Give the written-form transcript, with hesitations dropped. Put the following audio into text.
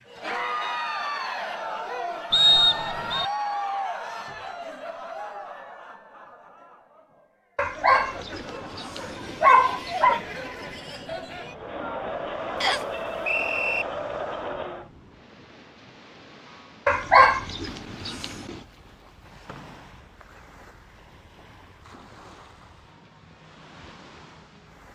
(no speech)